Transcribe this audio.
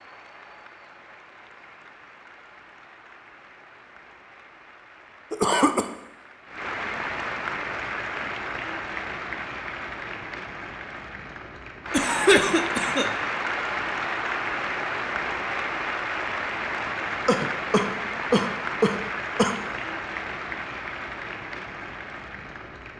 (no speech)